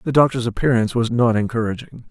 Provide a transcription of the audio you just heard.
The doctor's appearance was not encouraging.